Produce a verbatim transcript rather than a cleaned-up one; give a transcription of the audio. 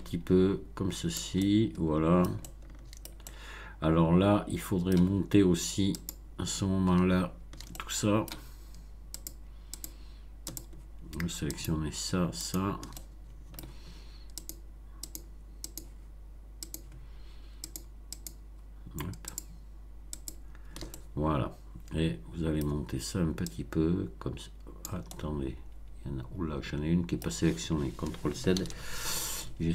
petit peu comme ceci, voilà. Alors là, il faudrait monter aussi à ce moment-là tout ça. On va sélectionner ça, ça. Hop. Voilà. Et vous allez monter ça un petit peu comme ça. Attendez. Il y en a, oula, j'en ai une qui n'est pas sélectionnée. contrôle Z.